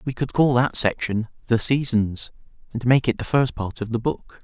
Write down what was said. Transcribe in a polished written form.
We could call that section The Seasons, and make it the first part of the book.